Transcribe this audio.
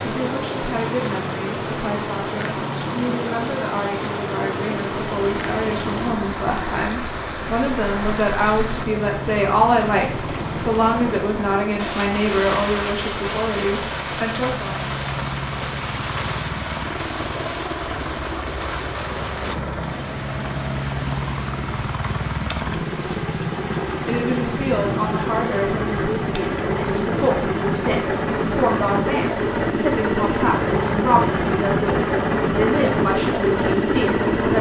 You know, she had a good memory of playing soccer. She remembered arguing with our agreements before we started from home this last time. One of them was that I was to be let say all I liked, so long as it was not against my neighbor or your worship's authority, and so far. It is in the field, on the harbour, where the group is. The force is the stick, formed on bands, sitting upon trappers, robbing of their goods. They live by shooting the king's deer,